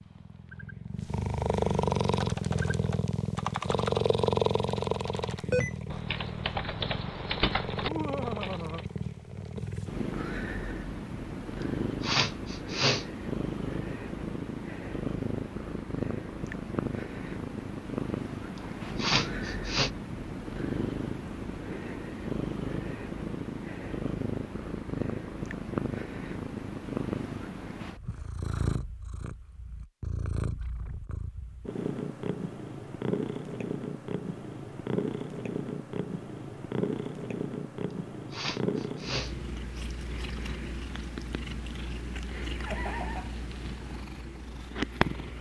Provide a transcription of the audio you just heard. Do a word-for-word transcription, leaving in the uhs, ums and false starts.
(no speech)